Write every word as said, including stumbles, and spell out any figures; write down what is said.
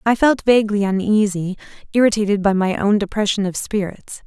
I felt vaguely uneasy, irritated by my own depression of spirits.